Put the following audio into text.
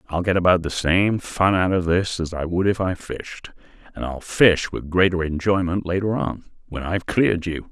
I'll get about the same fun out of this as I would if I fished, and I'll fish with greater enjoyment later on, when I've cleared you.